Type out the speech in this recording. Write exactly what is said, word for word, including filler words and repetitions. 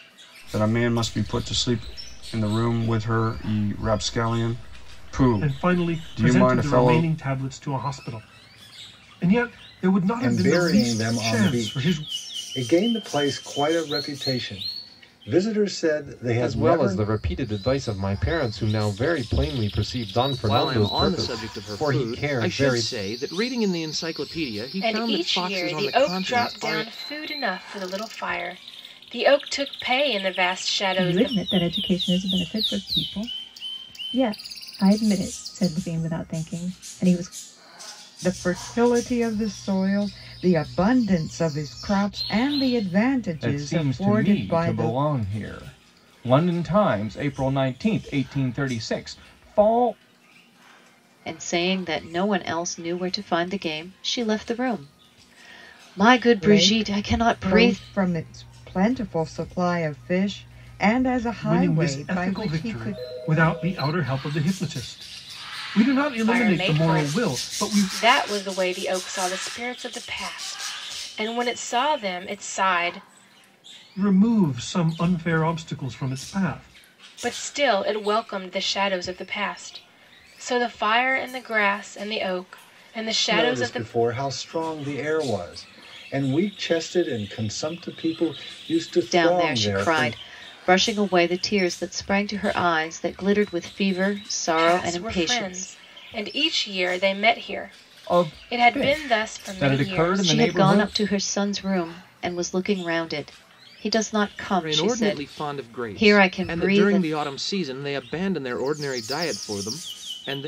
that a man must be put to sleep in the room with her, ye rapscallion. Pooh. And finally Do presented you mind the fellow... remaining tablets to a hospital. And yet, there would not have been the least them chance on the beach. For his... It gained the place quite a reputation. Visitors said they had As well never... as the repeated advice of my parents, who now very plainly perceive Don Fernando's While I'm on purpose, the subject of her for food, he cared I should very... say that reading in the encyclopedia, he and found that foxes year, on the, the oak dropped down are... food enough for the little fire. The oak took pay in the vast shadows. You admit that education is a benefit for people? Yes, I admit it, said Levine without thinking, and he was... The fertility of the soil, the abundance of his crops, and the advantages afforded to me by to the... belong here. London Times, April nineteenth, eighteen thirty-six. Fall... And saying that no one else knew where to find the game, she left the room. My good Brigitte, I cannot breathe... From its plentiful supply of fish, and as a highway by which he could... without the outer help of the hypnotist. We do not eliminate the moral will, but we... That was the way the oak saw the spirits of the past. And when it saw them, it sighed. Remove some unfair obstacles from its path. But still it welcomed the shadows of the past. So the fire and the grass and the oak and the shadows of the... before how strong the air was. And weak-chested and consumptive people used to throng there. Down there, she cried, brushing away the tears that sprang to her eyes, that glittered with fever, sorrow, and impatience. Friends, and each year they met here. Of it had been thus for many years. She had gone up to her son's room and was looking round it. He does not come, she said. Fond of grapes, Here I can and breathe. And during the autumn season they abandon their ordinary diet for them, and